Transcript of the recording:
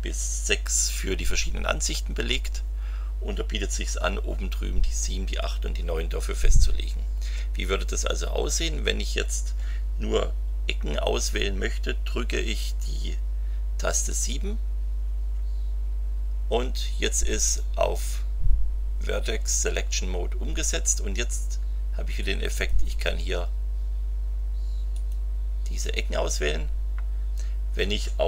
bis 6 für die verschiedenen Ansichten belegt. Und da bietet es sich an, oben drüben die 7, die 8 und die 9 dafür festzulegen. Wie würde das also aussehen, wenn ich jetzt nur Ecken auswählen möchte? Drücke ich die Taste 7 und jetzt ist auf Vertex Selection Mode umgesetzt und jetzt habe ich wieder den Effekt, ich kann hier diese Ecken auswählen. Wenn ich